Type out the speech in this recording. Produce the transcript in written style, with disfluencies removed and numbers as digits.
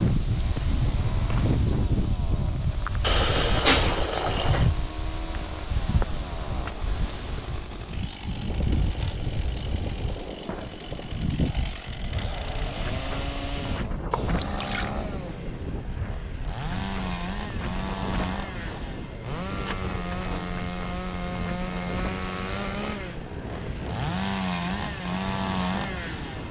(no speech)